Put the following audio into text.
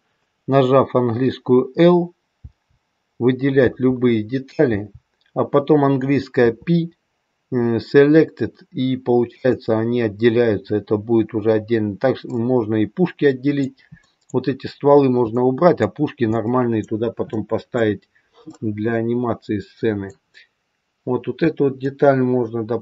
нажав английскую L, выделять любые детали, а потом английская P, selected, и получается они отделяются. Это будет уже отдельно. Так можно и пушки отделить. Вот эти стволы можно убрать, а пушки нормальные туда потом поставить для анимации сцены. Вот эту вот деталь можно, допустим,